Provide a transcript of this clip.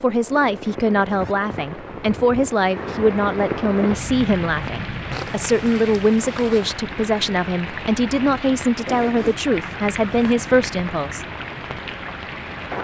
For his life he could not help laughing, and for his life he would not let Kilmeny see him laughing. A certain little whimsical wish took possession of him, and he did not hasten to tell her the truth, as had been his first impulse.